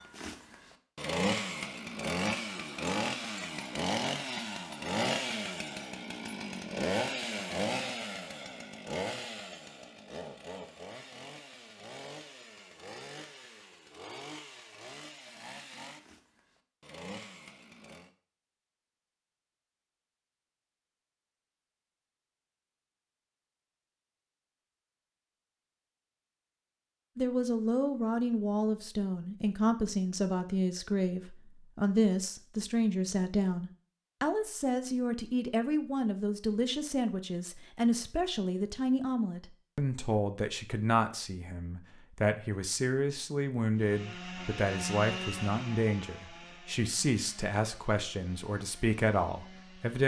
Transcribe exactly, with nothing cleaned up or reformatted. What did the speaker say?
There was a low, rotting wall of stone encompassing Sabatier's grave. On this, the stranger sat down. "Alice says you are to eat every one of those delicious sandwiches, and especially the tiny omelette." Been told that she could not see him, that he was seriously wounded, but that his life was not in danger. She ceased to ask questions or to speak at all. Evidently